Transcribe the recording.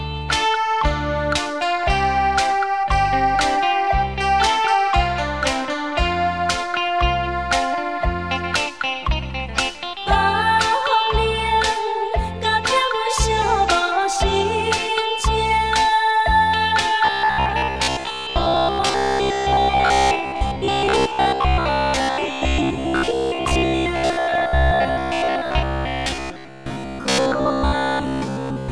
(no speech)